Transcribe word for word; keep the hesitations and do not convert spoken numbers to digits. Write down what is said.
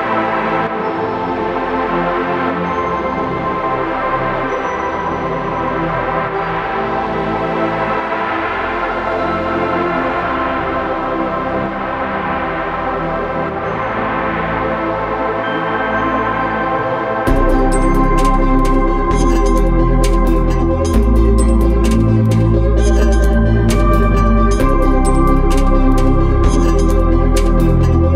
(no speech)